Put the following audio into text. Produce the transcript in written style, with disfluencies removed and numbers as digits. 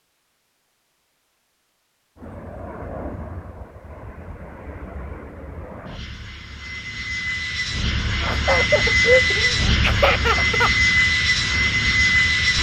(no speech)